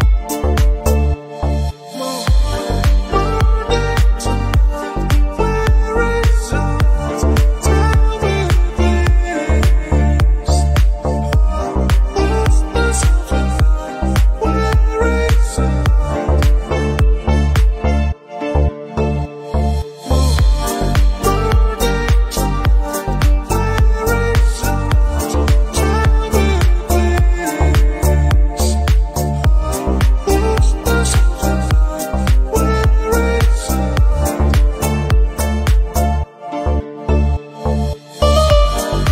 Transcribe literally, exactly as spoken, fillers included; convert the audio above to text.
(no speech)